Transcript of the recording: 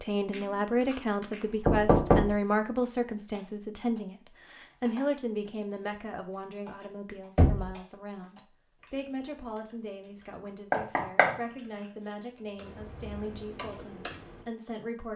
contained an elaborate account of the bequest and the remarkable circumstances attending it, and Hillerton became the Mecca of wandering automobiles for miles around. Big metropolitan dailies got wind of the affair, recognized the magic name of Stanley G. Fulton, and sent reporters